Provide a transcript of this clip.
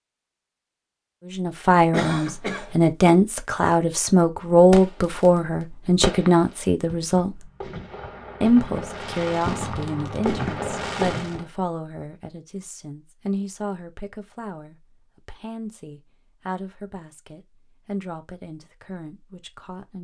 A explosion of firearms and a dense cloud of smoke rolled before her, and she could not see the result. Impulse of curiosity and of interest led him to follow her at a distance, and he saw her pick a flower, a pansy, out of her basket and drop it into the current, which caught and